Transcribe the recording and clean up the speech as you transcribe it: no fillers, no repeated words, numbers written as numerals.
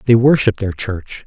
They worship their church.